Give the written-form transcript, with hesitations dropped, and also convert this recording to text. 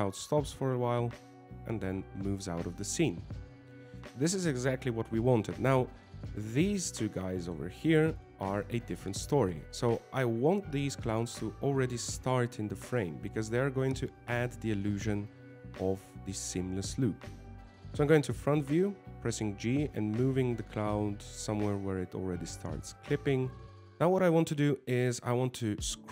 crowd stops for a while and then moves out of the scene. This is exactly what we wanted. Now, these two guys over here are a different story. So I want these clowns to already start in the frame because they are going to add the illusion of the seamless loop. So I'm going to front view, pressing G and moving the cloud somewhere where it already starts clipping. Now what I want to do is I want to scroll